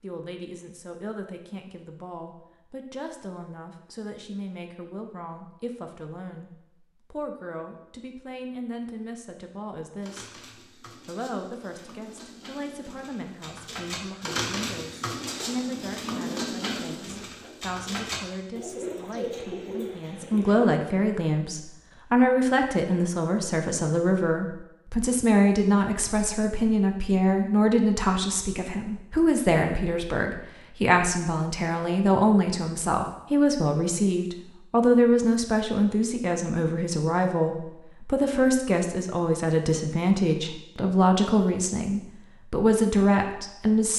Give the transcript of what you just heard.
The old lady isn't so ill that they can't give the ball, but just ill enough so that she may make her will wrong if left alone. Poor girl, to be playing and then to miss such a ball as this. Hello, the first guest. The lights of Parliament House came from behind the windows, and in the dark shadows by the banks, thousands of colored discs of light twinkle in hands and glow like fairy lamps, and are reflected in the silver surface of the river. Princess Mary did not express her opinion of Pierre, nor did Natasha speak of him. Who is there in Petersburg? He asked involuntarily, though only to himself. He was well received, although there was no special enthusiasm over his arrival. But the first guest is always at a disadvantage of logical reasoning, but was a direct and